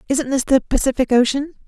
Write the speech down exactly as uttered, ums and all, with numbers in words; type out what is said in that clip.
Isn't this the Pacific Ocean?